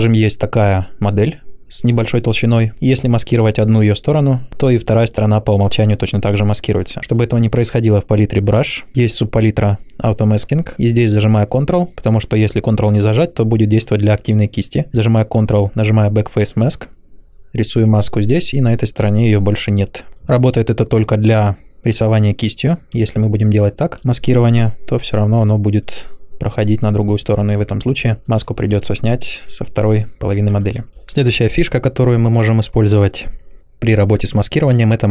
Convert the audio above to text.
Есть такая модель с небольшой толщиной. Если маскировать одну ее сторону, то и вторая сторона по умолчанию точно так же маскируется. Чтобы этого не происходило в палитре Brush, есть субпалитра Auto-Masking. И здесь зажимаю Ctrl, потому что если Ctrl не зажать, то будет действовать для активной кисти. Зажимаю Ctrl, нажимаю Backface Mask, рисую маску здесь, и на этой стороне ее больше нет. Работает это только для рисования кистью. Если мы будем делать так, маскирование, то все равно оно будет проходить на другую сторону, и в этом случае маску придется снять со второй половины модели. Следующая фишка, которую мы можем использовать при работе с маскированием, это